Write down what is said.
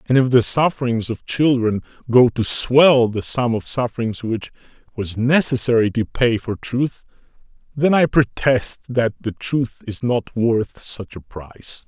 And if the sufferings of children go to swell the sum of sufferings which was necessary to pay for truth, then I protest that the truth is not worth such a price.